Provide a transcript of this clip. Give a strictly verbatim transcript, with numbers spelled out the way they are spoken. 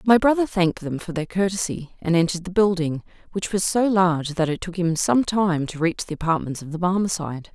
My brother thanked them for their courtesy and entered the building, which was so large that it took him some time to reach the apartments of the Barmecide.